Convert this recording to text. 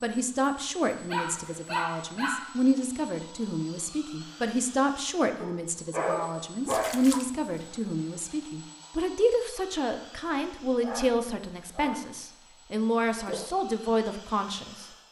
But he stopped short in the midst of his acknowledgments when he discovered to whom he was speaking. But a deed of such a kind will entail certain expenses, and lawyers are so devoid of conscience.